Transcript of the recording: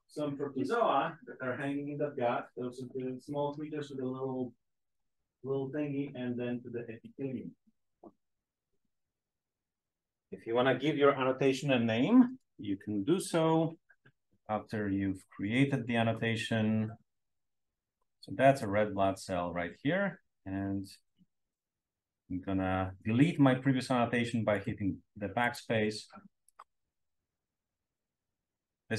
some protozoa that are hanging in the gut. Those are the small creatures with a little thingy, and then to the epithelium. If you want to give your annotation a name, you can do so after you've created the annotation. So that's a red blood cell right here. And I'm gonna delete my previous annotation by hitting the backspace.